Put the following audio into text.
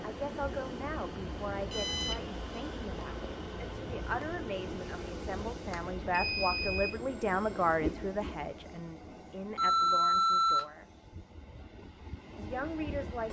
I guess I'll go now before I get frightened thinking about it. And to the utter amazement of the assembled family, Beth walked deliberately down the garden through the hedge and in at Lawrence's door. Young readers like